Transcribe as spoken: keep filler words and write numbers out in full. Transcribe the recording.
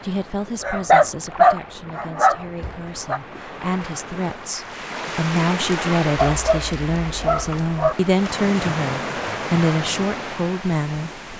She had felt his presence as a protection against Harry Carson and his threats, and now she dreaded lest he should learn she was alone. He then turned to her, and in a short, cold manner